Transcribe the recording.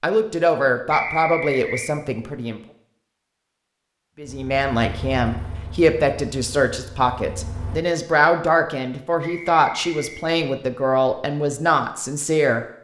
I looked it over, thought probably it was something pretty important. Busy man like him, he affected to search his pockets. Then his brow darkened, for he thought she was playing with the girl and was not sincere.